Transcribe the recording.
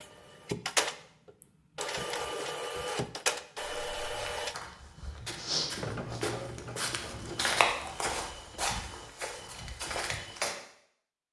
(no speech)